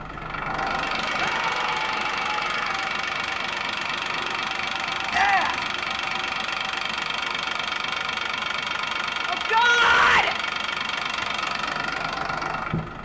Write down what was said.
(no speech)